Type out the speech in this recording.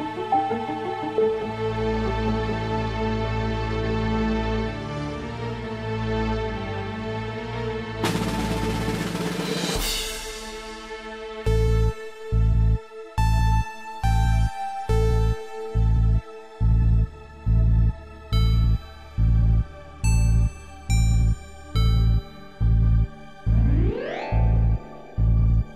(no speech)